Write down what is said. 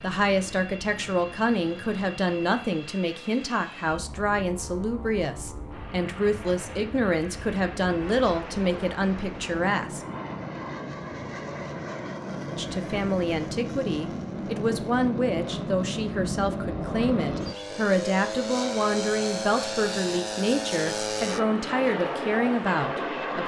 The highest architectural cunning could have done nothing to make Hintock House dry and salubrious, and ruthless ignorance could have done little to make it unpicturesque. To family antiquity, it was one which, though she herself could claim it, her adaptable, wandering, Weltbürgerliche nature had grown tired of caring about.